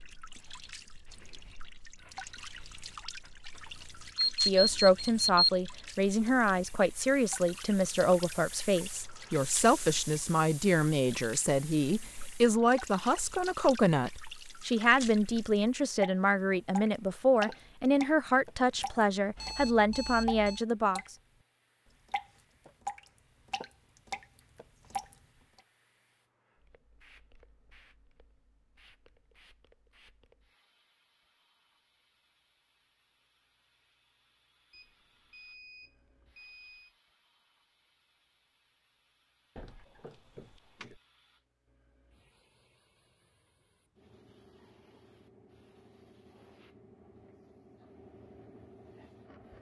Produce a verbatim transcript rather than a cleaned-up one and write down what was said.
Theo stroked him softly, raising her eyes quite seriously to Mister Oglethorpe's face. "Your selfishness, my dear Major," said he, "is like the husk on a coconut." She had been deeply interested in Marguerite a minute before, and in her heart-touched pleasure had leant upon the edge of the box.